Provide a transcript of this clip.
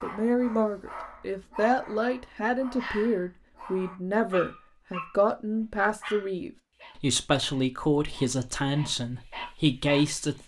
But Mary Margaret, if that light hadn't appeared, we'd never have gotten past the reef. You specially caught his attention. He gazed at